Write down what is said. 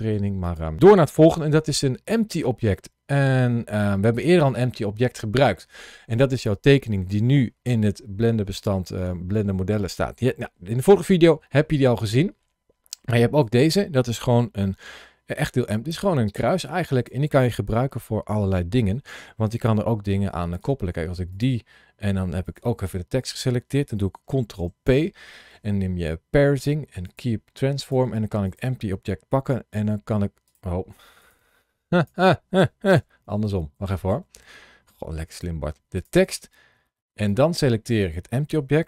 training. Maar door naar het volgende. En dat is een empty object. En we hebben eerder al een empty object gebruikt. En dat is jouw tekening die nu in het Blender bestand, Blender modellen staat. Nou, in de vorige video heb je die al gezien. Maar je hebt ook deze. Dat is gewoon een echt heel empty. Het is gewoon een kruis eigenlijk. En die kan je gebruiken voor allerlei dingen. Want je kan er ook dingen aan koppelen. Kijk, als ik die en dan heb ik ook even de tekst geselecteerd. Dan doe ik Ctrl-P. En neem je parsing en keep transform. En dan kan ik het empty object pakken. En dan kan ik... Oh. Andersom. Wacht even hoor. Gewoon lekker slim, Bart. De tekst. En dan selecteer ik het empty object.